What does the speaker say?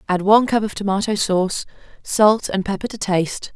Add 1 cup of tomato sauce, salt and pepper to taste,